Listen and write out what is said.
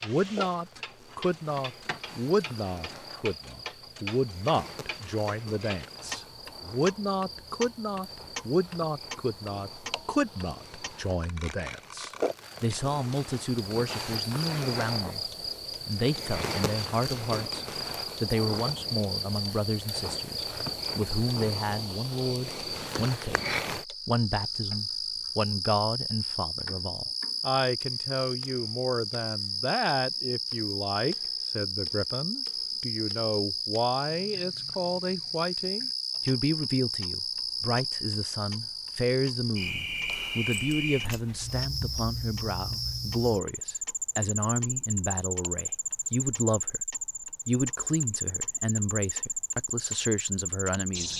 would not, could not, would not, could not, would not join the dance. Would not, could not, would not, could not join the dance. They saw a multitude of worshippers kneeling around them, and they felt in their heart of hearts that they were once more among brothers and sisters, with whom they had one Lord, one faith, one baptism, one God and Father of all. I can tell you more than that, if you like, said the Griffin. Do you know why it's called a whiting? It would be revealed to you. Bright is the sun, fair is the moon, with the beauty of heaven stamped upon her brow, glorious as an army in battle array. You would love her. You would cling to her and embrace her. Reckless assertions of her enemies